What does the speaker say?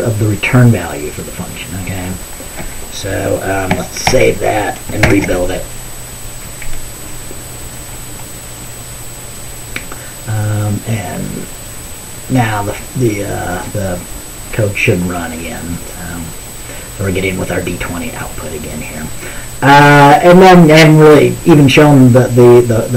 of the return value for the function, okay? So let's save that and rebuild it. And now the code should run again. So we're getting with our D20 output again here. And really even showing the